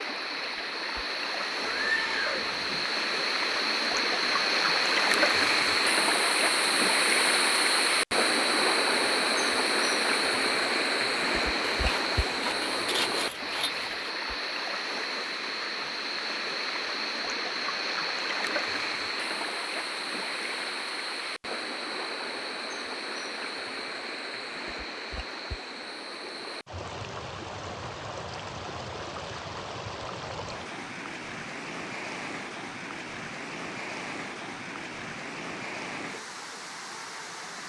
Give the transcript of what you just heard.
(no speech)